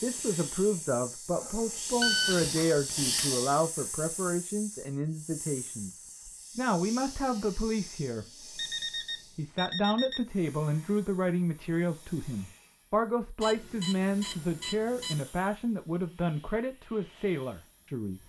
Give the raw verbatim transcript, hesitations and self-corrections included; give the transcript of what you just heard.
This was approved of, but postponed for a day or two to allow for preparations and invitations. Now, we must have the police here. He sat down at the table and drew the writing materials to him. Fargo spliced his man to the chair in a fashion that would have done credit to a sailor.